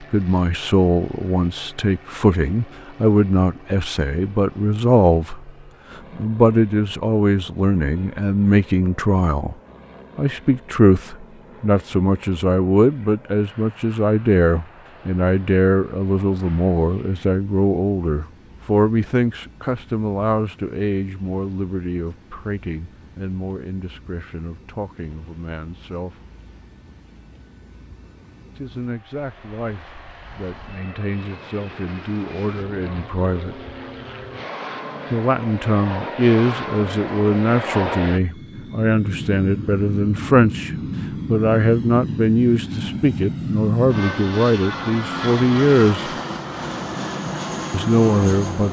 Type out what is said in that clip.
Could my soul once take footing, I would not essay, but resolve. But it is always learning and making trial. I speak truth, not so much as I would, but as much as I dare, and I dare a little the more as I grow older. For methinks custom allows to age more liberty of prating, and more indiscretion of talking of a man's self. 'Tis an exact life that maintains itself in due order in private. The Latin tongue is, as it were, natural to me. I understand it better than French, but I have not been used to speak it, nor hardly to write it, these 40 years. There's no other but